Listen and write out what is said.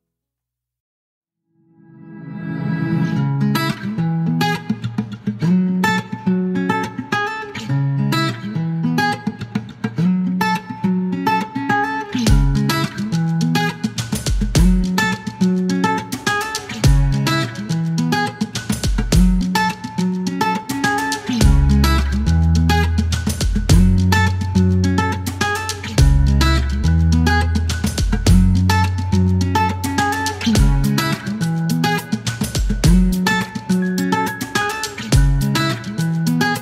(no speech)